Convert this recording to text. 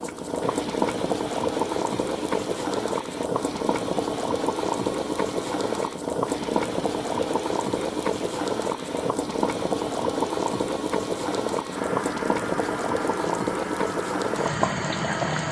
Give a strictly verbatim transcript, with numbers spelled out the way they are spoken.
(no speech)